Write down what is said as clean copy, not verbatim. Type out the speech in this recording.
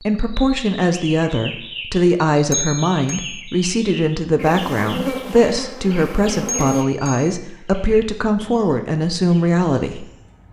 in proportion as the other, to the eyes of her mind, receded into the background. This, to her present bodily eyes, appeared to come forward and assume reality.